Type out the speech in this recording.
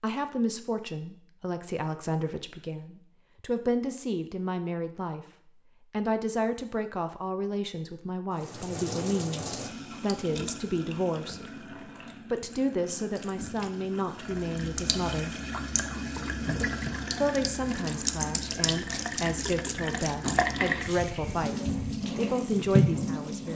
"I have the misfortune," Alexey Alexandrovitch began, "to have been deceived in my married life, and I desire to break off all relations with my wife by legal means, that is, to be divorced, but to do this so that my son may not remain with his mother. Though they sometimes clashed, and, as Fritz told Beth, had dreadful fights, they both enjoyed these hours very much.